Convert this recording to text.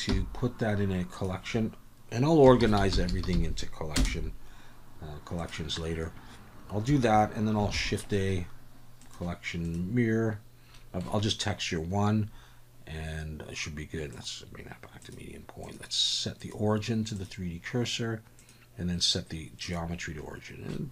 to put that in a collection, and I'll organize everything into collections later. I'll do that, and then I'll shift a collection mirror. I'll just texture 1, and it should be good. Let's bring that back to median point. Let's set the origin to the 3D cursor, and then set the geometry to origin. And